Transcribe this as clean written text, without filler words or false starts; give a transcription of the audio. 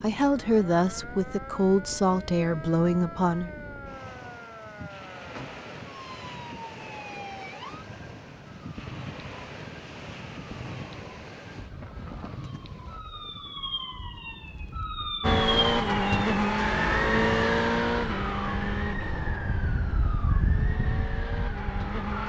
I held her thus with the cold salt air blowing upon her.